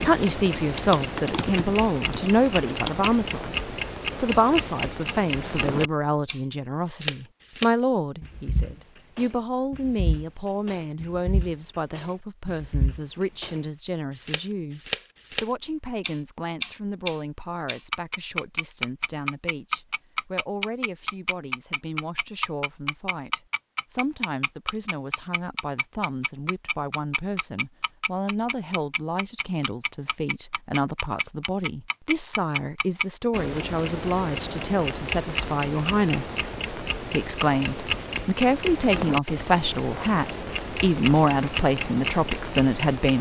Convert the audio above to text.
Can't you see for yourself that it can belong to nobody but a Barmecide? For the Barmecides were famed for their liberality and generosity. "My lord," he said, "you behold in me a poor man who only lives by the help of persons as rich and as generous as you." The watching pagans glanced from the brawling pirates back a short distance down the beach, where already a few bodies had been washed ashore from the fight. Sometimes the prisoner was hung up by the thumbs and whipped by one person, while another held lighted candles to the feet and other parts of the body. "This, sire, is the story which I was obliged to tell to satisfy your highness," he exclaimed, and carefully taking off his fashionable hat, even more out of place in the tropics than it had been